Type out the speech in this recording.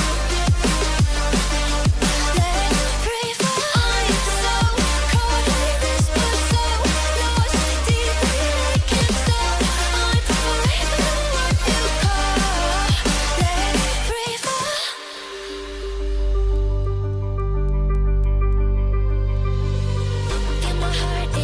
(no speech)